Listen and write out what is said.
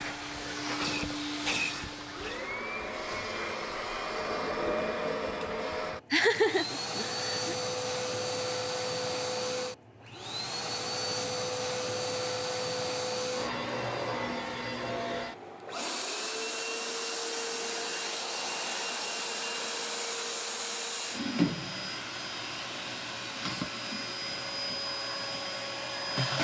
(no speech)